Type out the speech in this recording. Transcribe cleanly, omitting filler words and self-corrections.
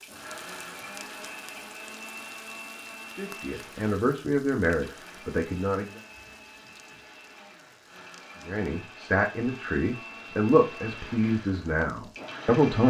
50th anniversary of their marriage, but they could not exactly. Granny sat in the tree and looked as pleased as now. Several times